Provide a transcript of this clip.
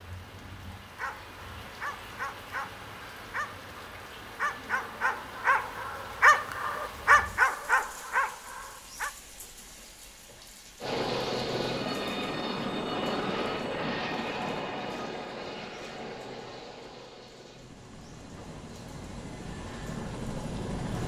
(no speech)